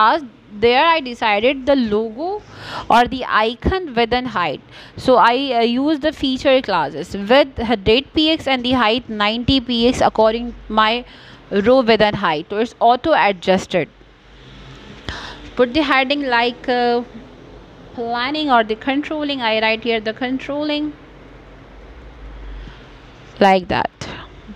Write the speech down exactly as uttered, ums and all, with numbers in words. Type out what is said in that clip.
there I decided the logo or the icon width and height. So I uh, used the feature classes with date px and the height ninety px according my row width and height. So it's auto adjusted. Put the heading like uh, planning or the controlling. I write here the controlling like that.